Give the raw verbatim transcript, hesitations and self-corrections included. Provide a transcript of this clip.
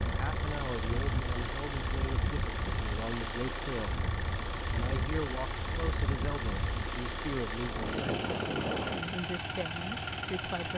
half an hour the old man held his way with difficulty along the great thoroughfare, and I here walked close at his elbow, in fear of losing sight of him. "I understand," replied the